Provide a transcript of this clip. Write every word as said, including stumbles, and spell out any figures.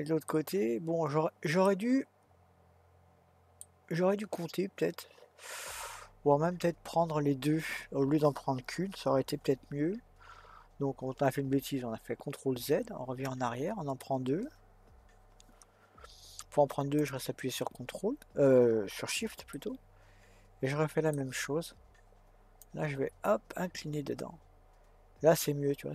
de l'autre côté, bon, j'aurais dû... J'aurais dû compter, peut-être. Ou même peut-être prendre les deux, au lieu d'en prendre qu'une, ça aurait été peut-être mieux. Donc on a fait une bêtise, on a fait contrôle Z, on revient en arrière, on en prend deux. Pour en prendre deux, je reste appuyé sur contrôle, euh, sur shift plutôt. Et je refais la même chose. Là je vais hop, incliner dedans. Là c'est mieux, tu vois.